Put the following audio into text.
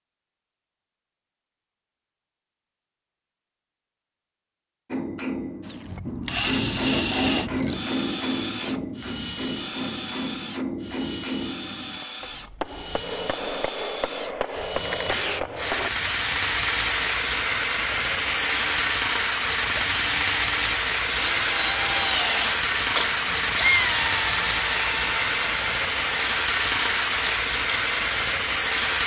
(no speech)